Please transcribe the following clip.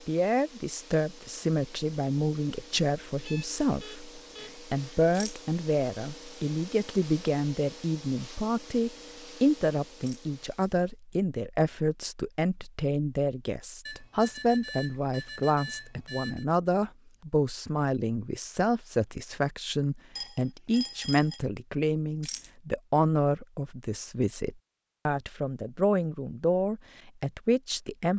Pierre disturbed the symmetry by moving a chair for himself, and Berg and Vera immediately began their evening party, interrupting each other in their efforts to entertain their guest. Husband and wife glanced at one another, both smiling with self-satisfaction and each mentally claiming the honor of this visit. From the drawing-room door, at which the